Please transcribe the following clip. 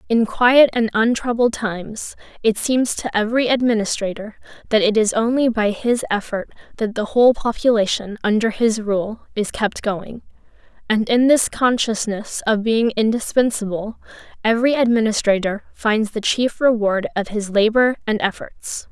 In quiet and untroubled times, it seems to every administrator that it is only by his effort that the whole population under his rule is kept going. And in this consciousness of being indispensable, every administrator finds the chief reward of his labor and efforts.